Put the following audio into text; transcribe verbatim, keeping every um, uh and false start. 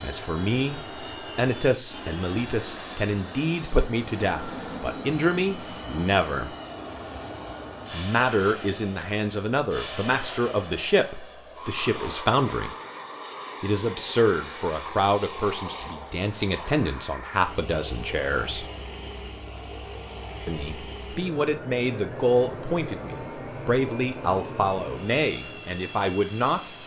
As for me, Anytus and Meletus can indeed put me to death, but injure me? Never. Matter is in the hands of another, the master of the ship. The ship is foundering. It is absurd for a crowd of persons to be dancing attendance on half a dozen chairs. Be what it may, the goal appointed me. Bravely I'll follow. Nay, and if I would not,